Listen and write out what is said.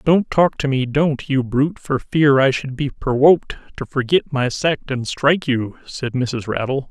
Don't talk to me, don't, you brute, for fear I should be provoked to forget my sect and strike you, said Mrs. Rattle.